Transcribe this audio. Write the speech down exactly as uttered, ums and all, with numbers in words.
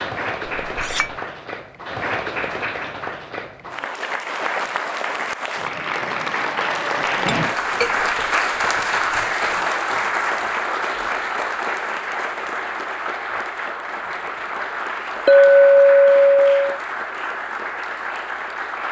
(no speech)